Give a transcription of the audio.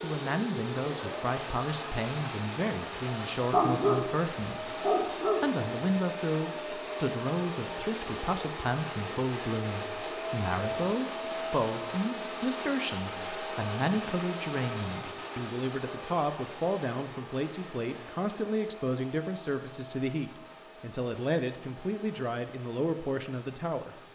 were many windows with bright polished panes and very clean short muslin curtains, and on the windowsills stood rows of thrifty potted plants in full bloom, marigolds, balsams, nasturtiums, and many-coloured geraniums. Being delivered at the top would fall down from plate to plate, constantly exposing different surfaces to the heat, until it landed completely dried in the lower portion of the tower.